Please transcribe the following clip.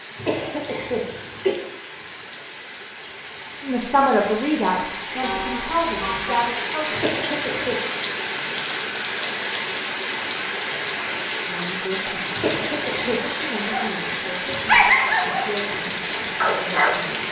The summit of the redoubt meant to compel them to gather closer. Listening to him,